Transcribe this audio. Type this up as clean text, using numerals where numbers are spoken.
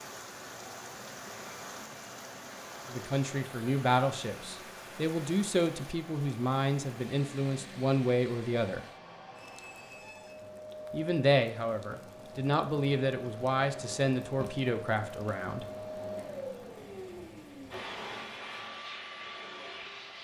the country for new battleships. They will do so to people whose minds have been influenced one way or the other. Even they, however, did not believe that it was wise to send the torpedo craft around.